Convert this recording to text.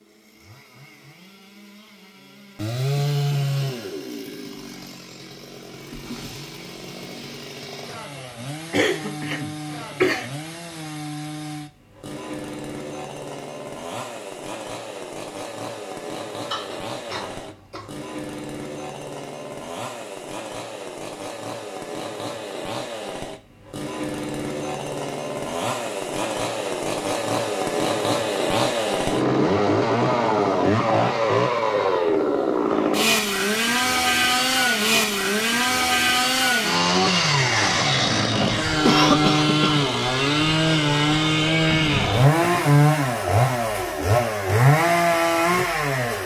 (no speech)